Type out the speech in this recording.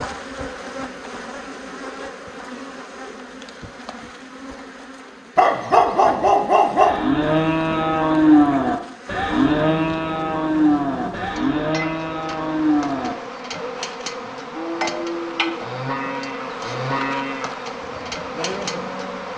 (no speech)